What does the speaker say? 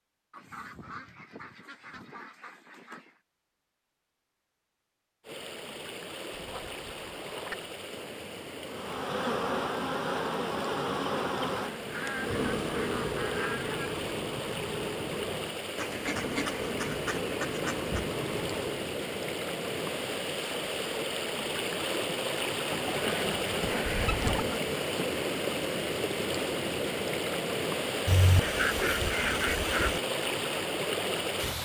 (no speech)